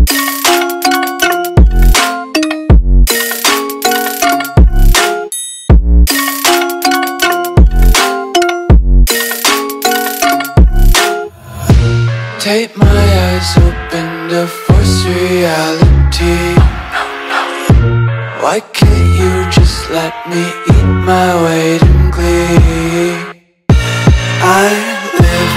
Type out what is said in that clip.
Take my eyes open to force reality. Why can't you just let me eat my weight in glee? I live